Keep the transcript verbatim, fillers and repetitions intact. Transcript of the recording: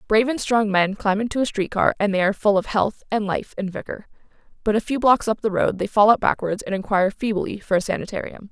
Brave and strong men climb into a streetcar, and they are full of health and life and vigor. But a few blocks up the road, they fall out backwards and inquire feebly for a sanitarium.